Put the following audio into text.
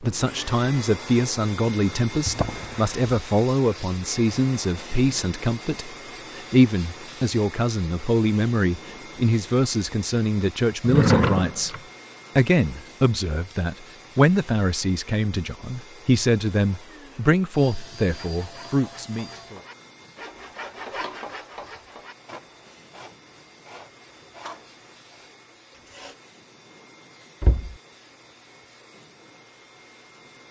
But such times of fierce ungodly tempest must ever follow upon seasons of peace and comfort, even as your cousin of holy memory in his verses concerning the church militant writes, "Again, observe that when the Pharisees came to John, he said to them, Bring forth, therefore, fruits meet for..."